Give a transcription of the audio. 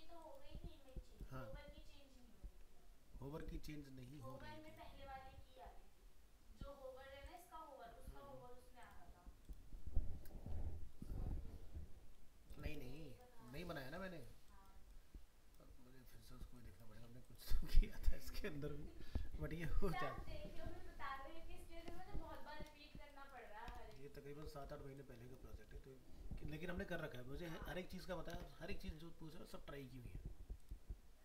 हाँ, होवर की चेंज नहीं हो रही थी। पहले वाले की आ रही थी, जो होवर है ना इसका होवर, उसका होवर उसमें आ रहा था। नहीं बनाया ना मैंने। मुझे फिर से उसको भी देखना पड़ेगा, हमने कुछ तो किया था इसके अंदर भी, बट ये हो जाता है। ये तकरीबन 7-8 महीने पहले का प्रोजेक्ट है, तो लेकिन हमने कर रखा है। मुझे हर एक चीज़ का बताया, हर एक चीज़ जो पूछ रहे हो सब ट्राई की हुई है।